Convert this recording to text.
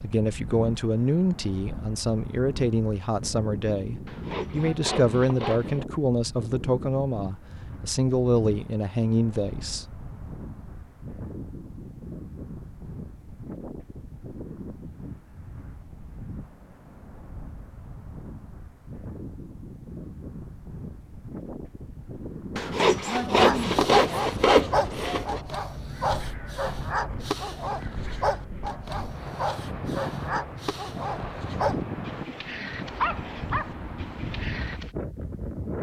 Again, if you go into a noon tea on some irritatingly hot summer day, you may discover in the darkened coolness of the tokonoma a single lily in a hanging vase.